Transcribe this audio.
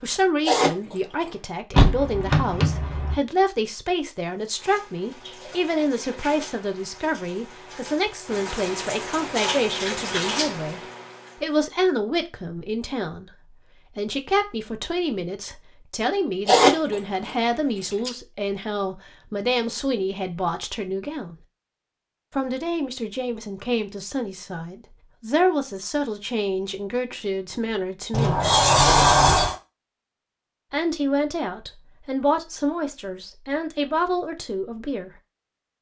For some reason, the architect in building the house had left a space there that struck me, even in the surprise of the discovery, as an excellent place for a conflagration to gain headway. It was Anna Whitcomb in town, and she kept me for 20 minutes, telling me the children had had the measles and how Madame Sweeney had botched her new gown. From the day Mr. Jameson came to Sunnyside, there was a subtle change in Gertrude's manner to me. And he went out and bought some oysters and a bottle or two of beer.